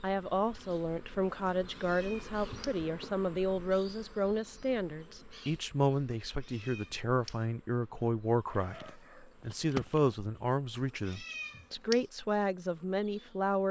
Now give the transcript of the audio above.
I have also learnt from cottage gardens how pretty are some of the old roses grown as standards. Each moment they expect to hear the terrifying Iroquois war cry, and see their foes within arm's reach of them. Great swags of many flowered